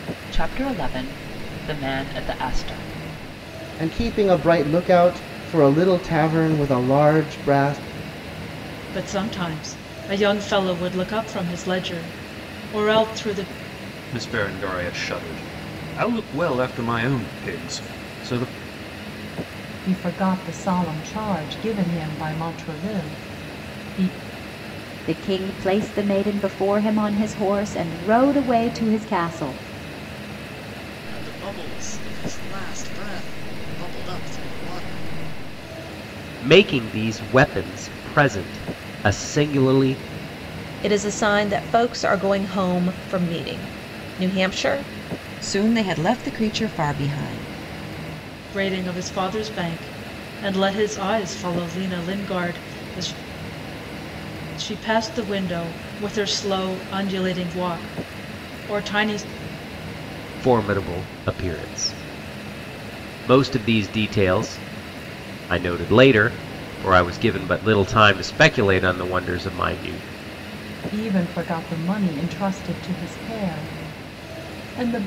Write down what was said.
Chapter 11. The Man at the Asta. And keeping a bright lookout for a little tavern with a large brass. But sometimes a young fellow would look up from his ledger, or out through the... Miss Berengaria shuddered. I'll look well after my own pigs, so the... He forgot the solemn charge given him by Montraville. The king placed the maiden before him on his horse and rode away to his castle. And the bubbles of his last breath bubbled up through the water. Making these weapons present a singularly... It is a sign that folks are going home from meeting. New Hampshire? Soon they had left the creature far behind. Raiding of his father's bank, and let his eyes follow Lena Lingard as she passed the window with her slow, undulating walk, or tiny, formidable appearance. Most of these details, I noted later, for I was given but little time to speculate on the wonders of my youth. He even forgot the money entrusted to his care, and the